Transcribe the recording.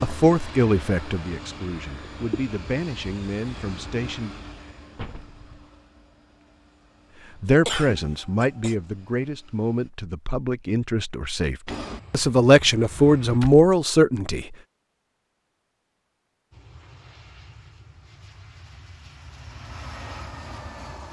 A fourth ill effect of the exclusion would be the banishing men from station. Their presence might be of the greatest moment to the public interest or safety. The process of election affords a moral certainty.